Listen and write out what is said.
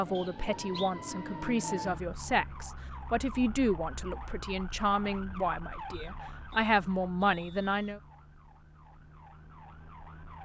have all the petty wants and caprices of your sex, but if you do want to look pretty and charming, why, my dear, I have more money than I know.